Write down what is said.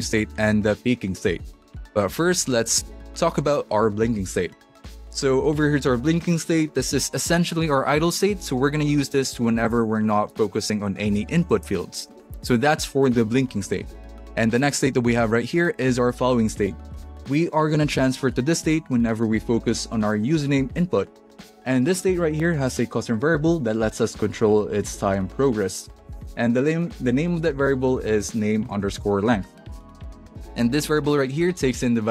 state and the peaking state. But first, let's talk about our blinking state. So over here's our blinking state. This is essentially our idle state. So we're going to use this whenever we're not focusing on any input fields. So that's for the blinking state. And the next state that we have right here is our following state. We are going to transfer to this state whenever we focus on our username input. And this state right here has a custom variable that lets us control its time progress. And the name of that variable is name_length. And this variable right here takes in the